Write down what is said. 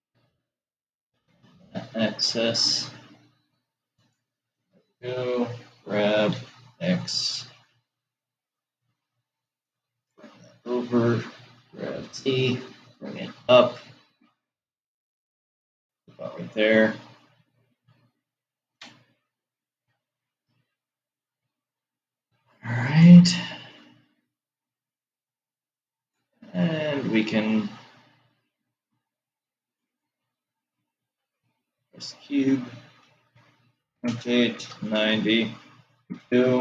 access. Go grab X over, grab T, bring it up, about right there. All right, and we can press cube, rotate 90, do.